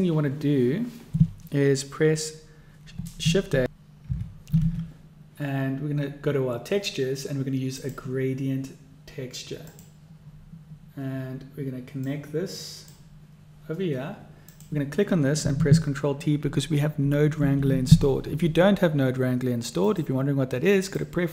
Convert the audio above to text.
you want to do is press Shift A, and we're going to go to our textures, and we're going to use a gradient texture, and we're going to connect this over here. We're going to click on this and press Control T because we have Node Wrangler installed. If you don't have Node Wrangler installed, if you're wondering what that is, go to Preferences.